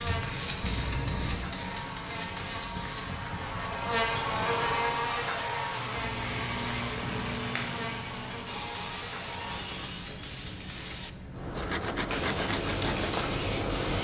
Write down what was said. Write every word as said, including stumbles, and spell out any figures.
(no speech)